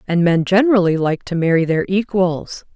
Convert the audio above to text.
and men generally like to marry their equals.